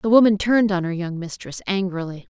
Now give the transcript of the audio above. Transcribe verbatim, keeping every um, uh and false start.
The woman turned on her young mistress angrily.